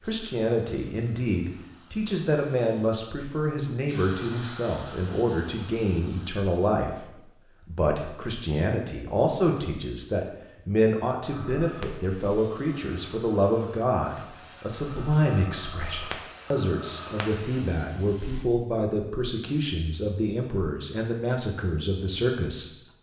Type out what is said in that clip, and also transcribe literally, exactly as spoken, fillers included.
Christianity, indeed, teaches that a man must prefer his neighbor to himself in order to gain eternal life. But Christianity also teaches that men ought to benefit their fellow creatures for the love of God, a sublime expression. Deserts of the Theban were peopled by the persecutions of the emperors and the massacres of the circus.